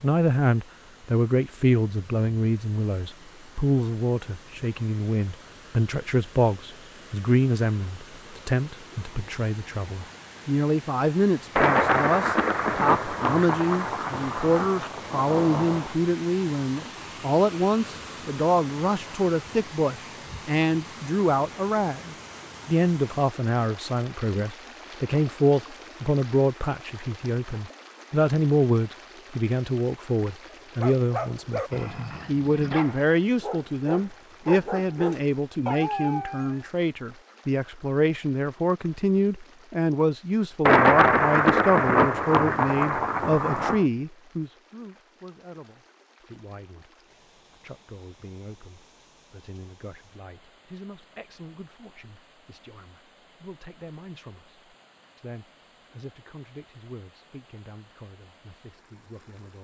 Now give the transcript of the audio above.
On either hand there were great fields of glowing reeds and willows, pools of water shaking in the wind, and treacherous bogs, as green as emerald, to tempt and to betray the traveller. Nearly 5 minutes passed thus, Top rummaging, the reporter following him prudently, when all at once the dog rushed toward a thick bush and drew out a rag. At the end of half an hour of silent progress, they came forth upon a broad patch of heathy open. Without any more words, he began to walk forward, and the other once more followed him. He would have been very useful to them if they had been able to make him turn traitor. The exploration therefore continued, and was usefully marked by a discovery which Herbert made of a tree whose fruit was edible. It widened. A trapdoor was being opened, letting in a gush of light. "It is a most excellent good fortune, this Joanna. It will take their minds from us." Then, as if to contradict his words, feet came down the corridor, and a fist beat roughly on the door.